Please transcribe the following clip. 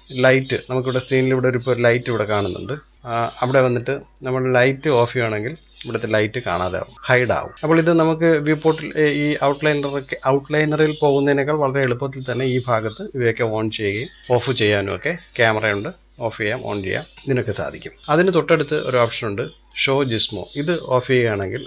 Light നമുക്കിവിടെ സ്ക്രീനിൽ ഇവിടെ ഇപ്പോൾ ഒരു ലൈറ്റ് ഇവിടെ കാണുന്നുണ്ട്. അവിടെ വന്നിട്ട് നമ്മൾ ലൈറ്റ് ഓഫ് ചെയ്യുകയാണെങ്കിൽ ഇവിടുത്തെ ലൈറ്റ് കാണാതെ ആവും, ഹൈഡ് ആവും. അപ്പോൾ ഇത് നമുക്ക് വ്യൂ പോർട്ടിൽ ഈ ഔട്ട്ലൈനറിൽ പോകുന്നതിനേക്കാൾ വളരെ എളുപ്പത്തിൽ തന്നെ ഈ ഭാഗത്ത് ഇവയൊക്കെ ഓൺ ചെയ്യുകയും ഓഫ് ചെയ്യാനും ഒക്കെ ക്യാമറയുണ്ട്, ഓഫ് ചെയ്യാം, ഓൺ ചെയ്യാം, ഇതിനൊക്കെ സാധിക്കും. അതിന് തൊട്ടടുത്ത് ഒരു ഓപ്ഷൻ ഉണ്ട്, ഷോ ജിസ്മോ. ഇത് ഓഫ് ചെയ്യുകയാണെങ്കിൽ